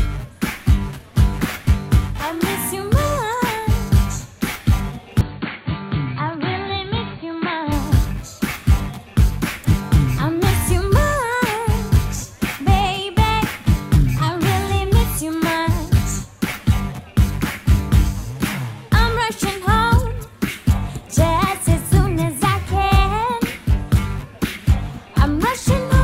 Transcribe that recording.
(no speech)